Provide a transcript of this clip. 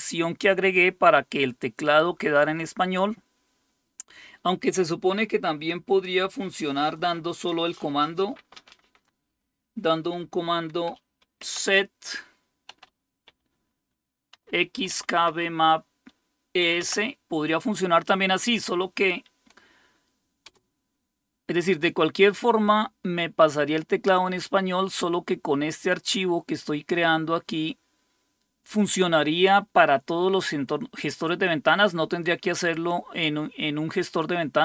opción que agregué para que el teclado quedara en español, aunque se supone que también podría funcionar dando solo el comando, dando un comando set xkbmap es, podría funcionar también así, solo que, es decir, de cualquier forma me pasaría el teclado en español, solo que con este archivo que estoy creando aquí funcionaría para todos los gestores de ventanas, no tendría que hacerlo en un gestor de ventanas.